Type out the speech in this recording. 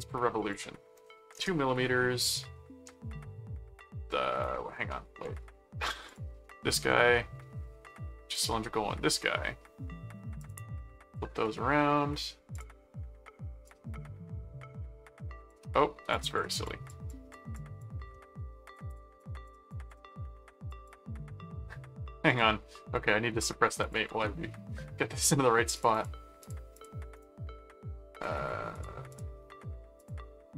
per revolution. 2 millimeters. Hang on, wait. This guy, just cylindrical, and this guy. Flip those around. Oh, that's very silly. Hang on. Okay, I need to suppress that mate while I get this into the right spot.